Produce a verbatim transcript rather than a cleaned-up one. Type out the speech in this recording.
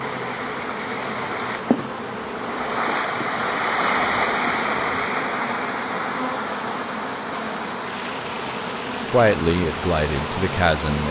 Quietly it glided to the chasm